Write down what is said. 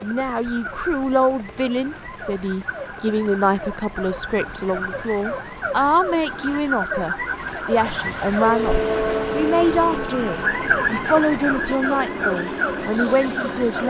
"Now, you cruel old villain," said he, giving the knife a couple of scrapes along the floor, "I'll make you an offer." The ashes, and ran on. We made after him, and followed him till nightfall, when he went into a glade.